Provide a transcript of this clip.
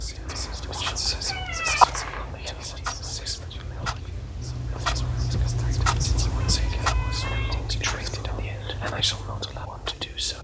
And I shall not allow one to do so.